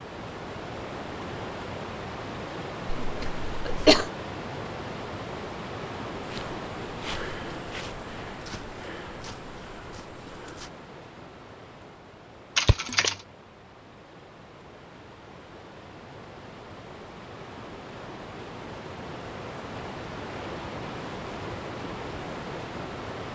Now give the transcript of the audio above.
(no speech)